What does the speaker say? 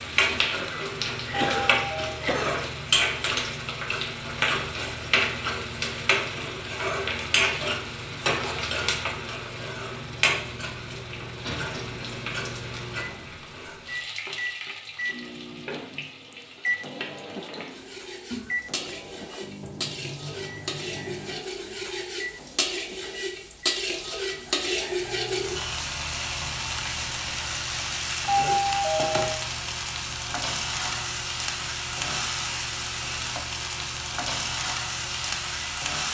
(no speech)